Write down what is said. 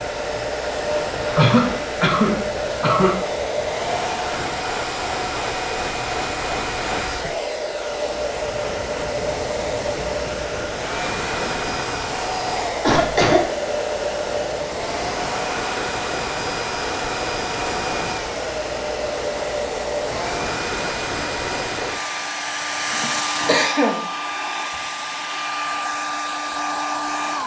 (no speech)